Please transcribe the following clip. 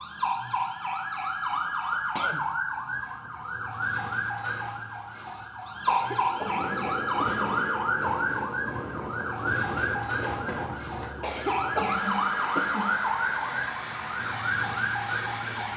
(no speech)